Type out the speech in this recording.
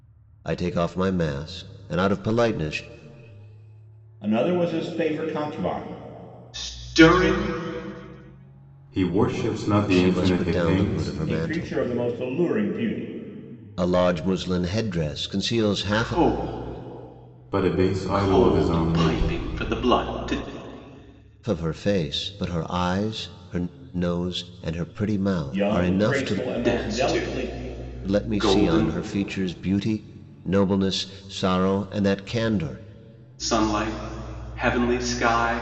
I take off my mask, and out of politeness... Another was his favorite concubine. Stirring? He worships not the infinite things. A creature of the most alluring beauty. A large muslin headdress conceals half but a base idol of his own piping for the blood of her face, but her eyes, her nose, and her pretty mouth are enough to let me see on her features beauty, nobleness, sorrow, and that candor. Sunlight, heavenly sky,